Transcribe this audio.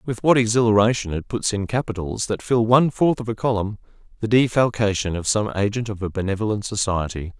With what exhilaration it puts in capitals that fill 1/4 of a column the defalcation of some agent of a benevolent society,